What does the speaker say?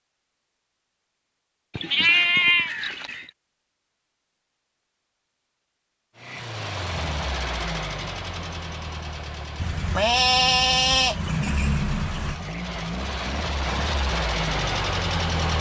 Meh.